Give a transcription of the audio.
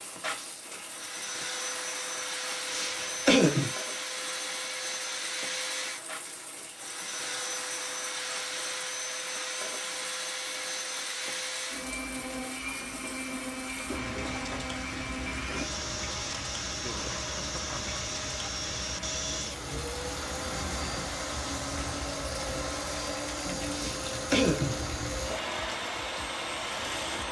(no speech)